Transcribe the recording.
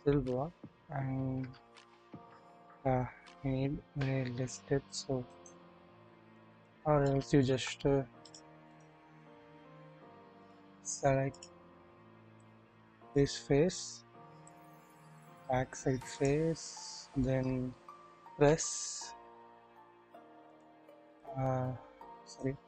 silver, and I need listed, so or else you just select this face, backside face, then press